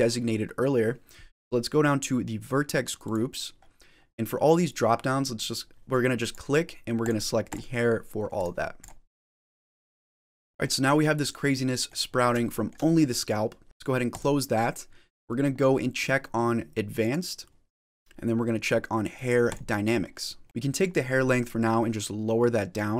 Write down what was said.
designated earlier. Let's go down to the vertex groups. And for all these drop downs, we're going to just click and we're going to select the hair for all of that. All right, so now we have this craziness sprouting from only the scalp. Let's go ahead and close that. We're going to go and check on advanced, and then we're going to check on hair dynamics. We can take the hair length for now and just lower that down.